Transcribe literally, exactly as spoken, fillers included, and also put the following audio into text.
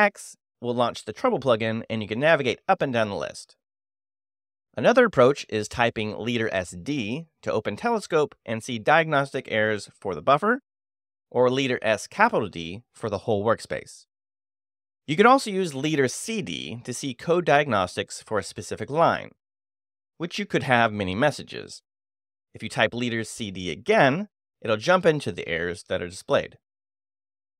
X will launch the Trouble plugin, and you can navigate up and down the list. Another approach is typing leader S D to open Telescope and see diagnostic errors for the buffer, or leader S capital D for the whole workspace. You can also use leader C D to see code diagnostics for a specific line, which you could have many messages. If you type leader C D again, it'll jump into the errors that are displayed.